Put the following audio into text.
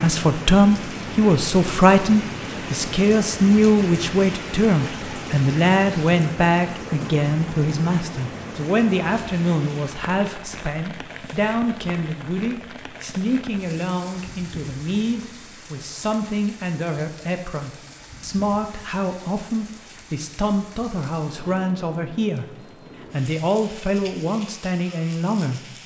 As for Tom, he was so frightened he scarce knew which way to turn, and the lad went back again to his master. So when the afternoon was half spent, down came the Goody, sneaking along into the mead with something under her apron. "It's marked how often this Tom Totherhouse runs over here, and the old fellow won't stand it any longer.